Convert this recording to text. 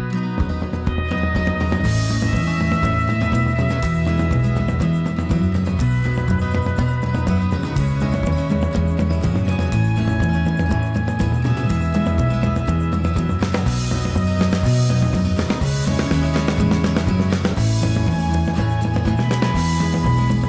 (no speech)